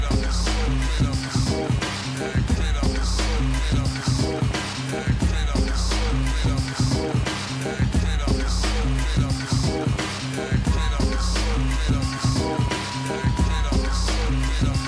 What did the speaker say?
(no speech)